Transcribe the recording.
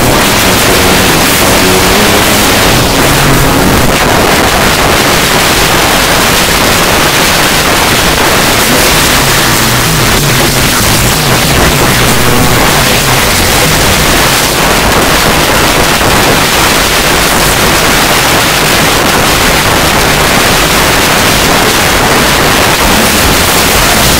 (no speech)